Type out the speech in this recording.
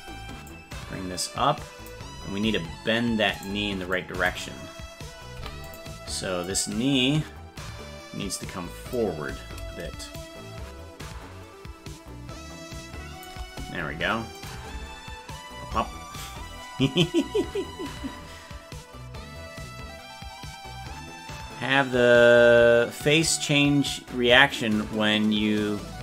Bring this up. And we need to bend that knee in the right direction. So this knee needs to come forward a bit. There we go. Up. Have the face change reaction when you